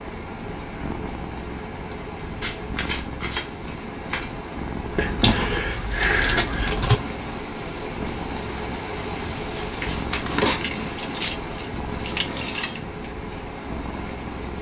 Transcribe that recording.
(no speech)